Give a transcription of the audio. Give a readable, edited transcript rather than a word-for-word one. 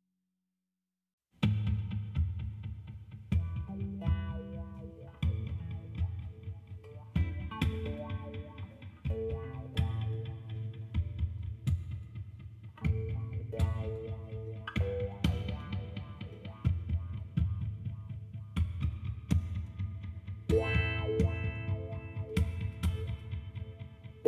(no speech)